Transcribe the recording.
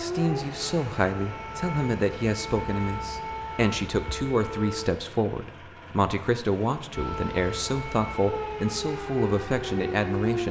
esteems you so highly. Tell him that he has spoken amiss." And she took 2 or 3 steps forward. Monte Cristo watched her with an air so thoughtful and so full of affectionate admiration